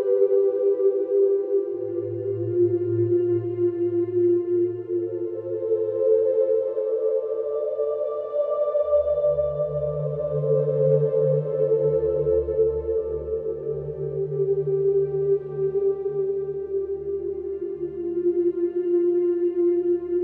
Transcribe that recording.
(no speech)